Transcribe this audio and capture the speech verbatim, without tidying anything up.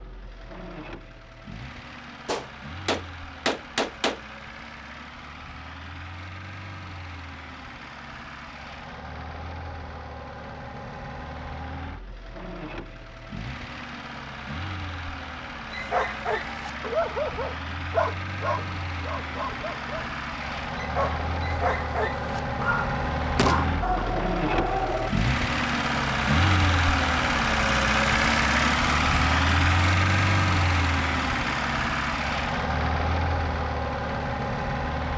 (no speech)